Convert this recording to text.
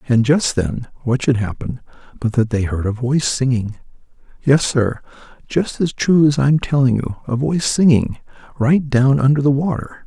And just then, what should happen but that they heard a voice singing. Yes, sir, just as true as I'm telling you, a voice singing, right down under the water.